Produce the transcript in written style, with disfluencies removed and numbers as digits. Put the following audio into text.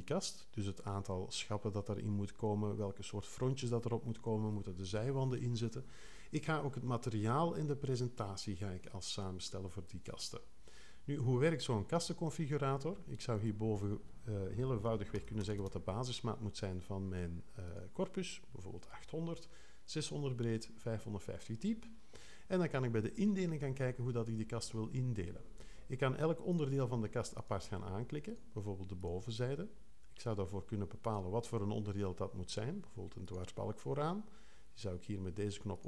kast. Dus het aantal schappen dat erin moet komen, welke soort frontjes dat erop moet komen, moeten de zijwanden in zitten. Ik ga ook het materiaal in de presentatie al samenstellen voor die kasten. Nu, hoe werkt zo'n kastenconfigurator? Ik zou hierboven heel eenvoudigweg kunnen zeggen wat de basismaat moet zijn van mijn corpus. Bijvoorbeeld 800, 600 breed, 550 diep. En dan kan ik bij de indeling gaan kijken hoe dat ik die kast wil indelen. Ik kan elk onderdeel van de kast apart gaan aanklikken, bijvoorbeeld de bovenzijde. Ik zou daarvoor kunnen bepalen wat voor een onderdeel dat moet zijn, bijvoorbeeld een dwarsbalk vooraan. Die zou ik hier met deze knop